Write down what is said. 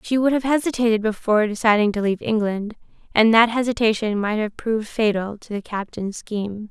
She would have hesitated before deciding to leave England, and that hesitation might have proved fatal to the captain's scheme.